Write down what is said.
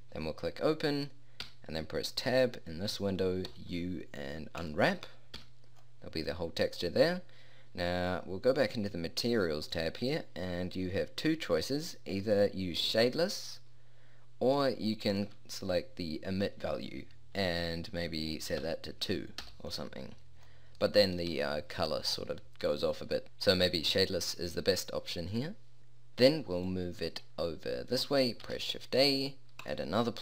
Then we'll click open and then press tab in this window, U, and unwrap. There'll be the whole texture there. Now we'll go back into the materials tab here, and you have two choices. Either use shadeless, or you can select the emit value and maybe set that to 2 or something. But then the color sort of goes off a bit, so maybe shadeless is the best option here. Then we'll move it over this way, press Shift A, add another